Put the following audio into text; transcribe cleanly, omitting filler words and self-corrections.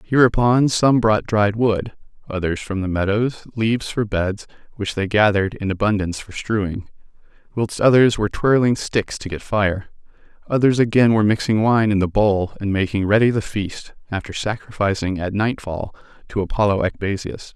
Hereupon some brought dried wood, others from the meadows, leaves for beds, which they gathered in abundance for strewing, whilst others were twirling sticks to get fire. Others again were mixing wine in the bowl and making ready the feast, after sacrificing at nightfall to Apollo Ecbasius.